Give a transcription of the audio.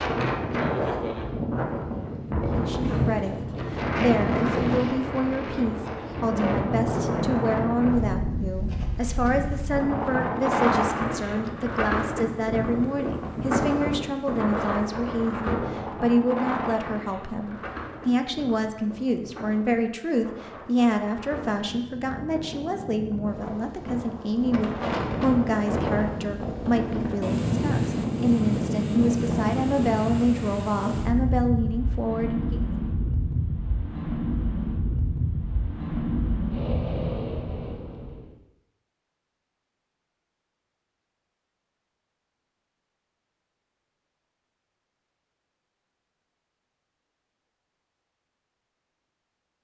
Credit. There, if it will be for your peace, I'll do my best to wear on without you. As far as the sunburnt visage is concerned, the glass does that every morning. His fingers trembled and his eyes were hazy, but he would not let her help him. He actually was confused, for in very truth, he had, after a fashion, forgotten that she was Lady Morville, not the cousin Amy with whom Guy's character might be freely discussed. In an instant, he was beside Amabel and they drove off, Amabel leaning forward and gazing.